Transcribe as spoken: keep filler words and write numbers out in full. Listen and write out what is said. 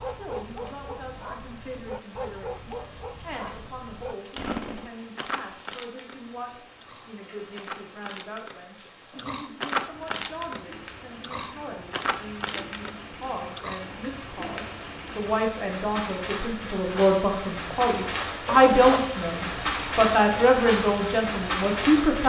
Also, you forgot about the container consideration and upon the whole, who are you intending to ask further to what, in a good-natured roundabout way, begins to be a somewhat doggish sentimentality claim that you cause and miscause the wife and daughter of the principal of Lord Buckram's party, I don't know, but that reverend old gentleman was too profound